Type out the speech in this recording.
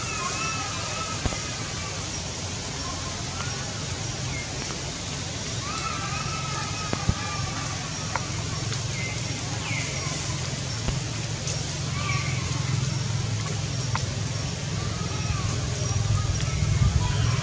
(no speech)